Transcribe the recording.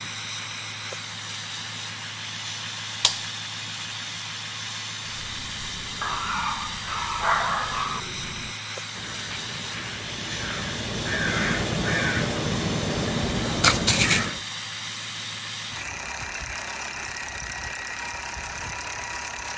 (no speech)